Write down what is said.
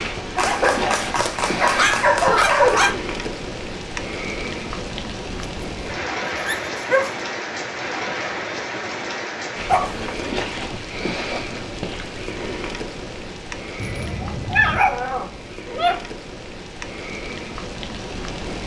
(no speech)